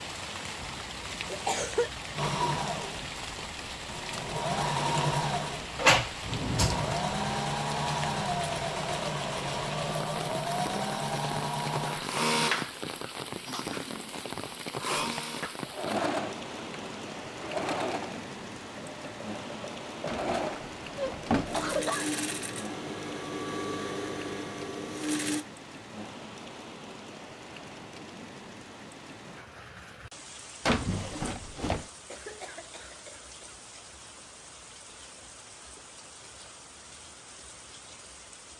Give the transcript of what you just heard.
(no speech)